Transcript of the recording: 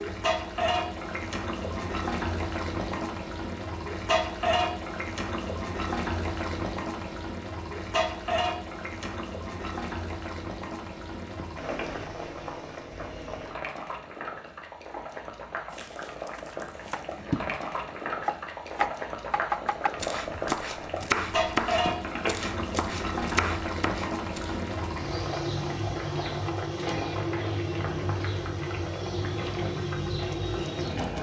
(no speech)